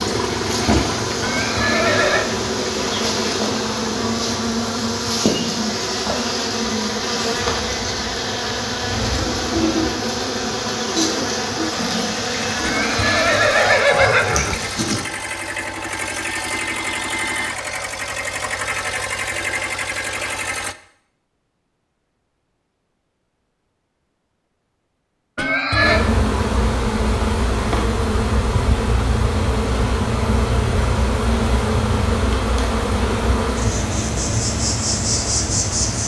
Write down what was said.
(no speech)